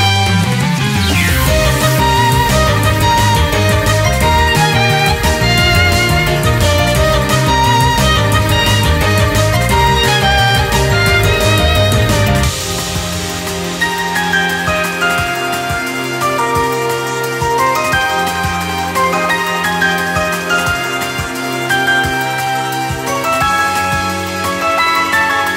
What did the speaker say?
(no speech)